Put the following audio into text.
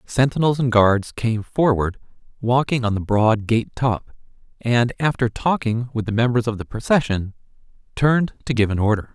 Sentinels and guards came forward, walking on the broad gate top, and after talking with the members of the procession, turned to give an order.